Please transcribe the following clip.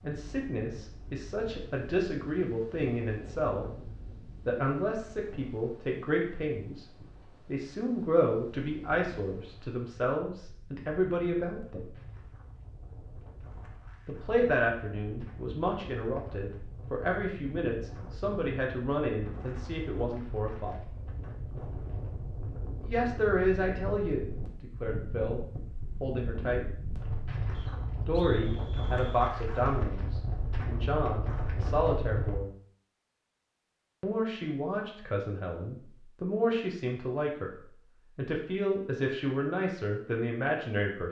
And sickness is such a disagreeable thing in itself that unless sick people take great pains, they soon grow to be eyesores to themselves and everybody about them. The play that afternoon was much interrupted, for every few minutes somebody had to run in and see if it wasn't 4 o'clock. "Yes, there is, I tell you," declared Phil, holding her tight. Dory had a box of dominoes, and John a solitaire board. The more she watched Cousin Helen, the more she seemed to like her, and to feel as if she were nicer than the imaginary person